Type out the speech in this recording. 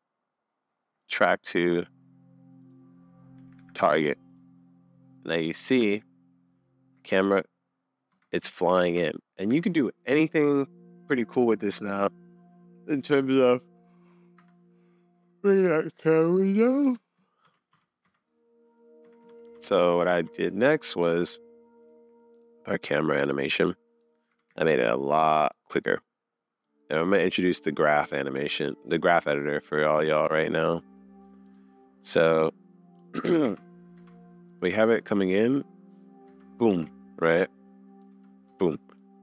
track to target. Now you see camera, it's flying in. And you can do anything pretty cool with this now in terms of so what I did next was our camera animation. I made it a lot quicker. And I'm gonna introduce the graph animation, the graph editor for all y'all right now. So we have it coming in, boom, right? Boom.